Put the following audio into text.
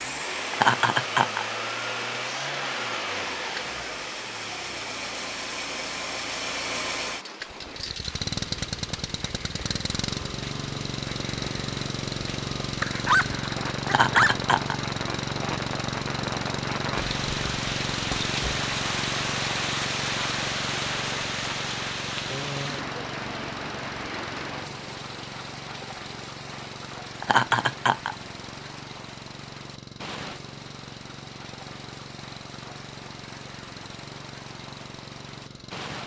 (no speech)